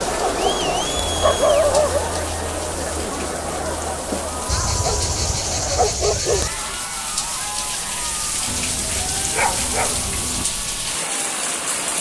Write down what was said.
(no speech)